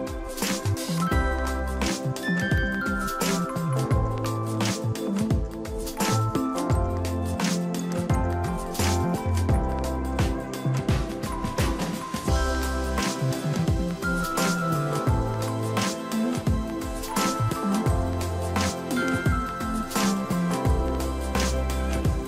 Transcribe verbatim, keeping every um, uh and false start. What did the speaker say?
(no speech)